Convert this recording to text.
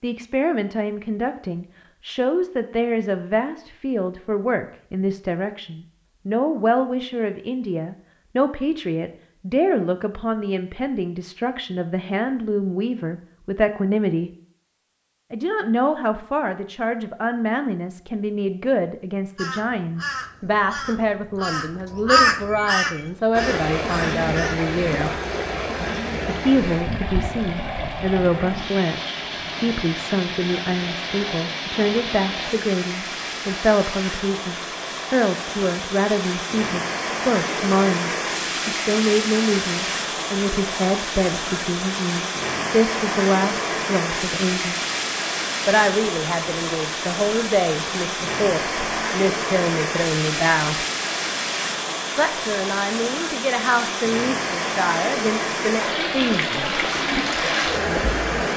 The experiment I am conducting shows that there is a vast field for work in this direction. No well wisher of India, no patriot, dare look upon the impending destruction of the hand loom weaver with equanimity. I do not know how far the charge of unmanliness can be made good against the giants. Bath compared with London has little variety, and so everybody finds out every year. The keyhole could be seen, and the robust Blanche, deeply sunk in the iron staple, turned it back to the grating, and fell upon the pavement, hurled to earth rather than seated, close to Marius. He still made no movement, and with his head bent between his knees. This was the last drop of anger. But I really had been engaged the whole day to Mr. Thorpe. Miss Tilney could only bow. Fletcher and I mean to get a house in Leicestershire against the next season.